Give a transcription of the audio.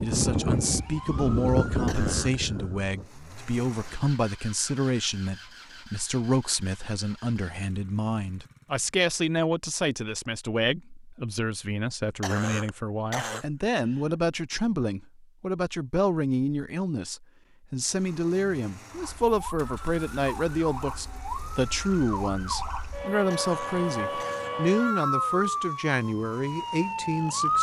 It is such unspeakable moral compensation to Wegg to be overcome by the consideration that Mr. Rokesmith has an underhanded mind. I scarcely know what to say to this, Mr. Wegg, observes Venus after ruminating for a while. And then, what about your trembling? What about your bell ringing in your illness? And semi-delirium? He was full of fervor, prayed at night, read the old books, the true ones, and read himself crazy. Noon on the 1st of January, 1816.